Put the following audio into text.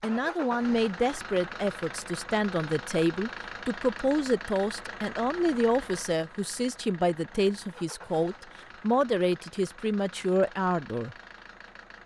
Another one made desperate efforts to stand on the table, to propose a toast, and only the officer, who seized him by the tails of his coat, moderated his premature ardor.